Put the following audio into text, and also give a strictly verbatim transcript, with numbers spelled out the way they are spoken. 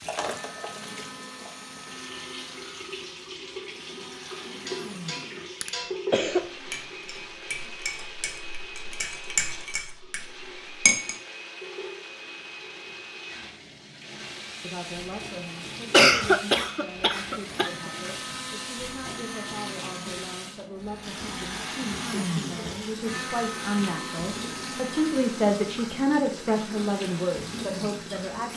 About their love for him. But she did not give her father all her love, but the love that had been seen, which is quite unnatural. But Kimberly says that she cannot express her love in words, but hopes that her actions